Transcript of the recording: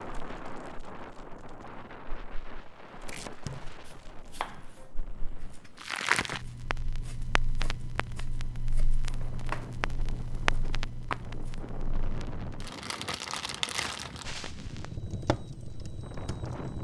(no speech)